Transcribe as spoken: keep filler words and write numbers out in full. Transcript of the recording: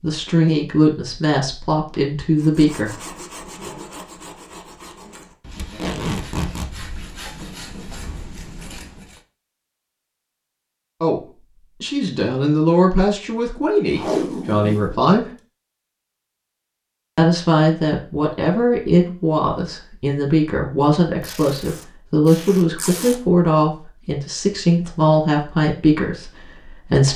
The stringy, glutinous mass plopped into the beaker. "Oh, she's down in the lower pasture with Queenie," Johnny replied. Satisfied that whatever it was in the beaker wasn't explosive, the liquid was quickly poured off into sixteen small half-pint beakers and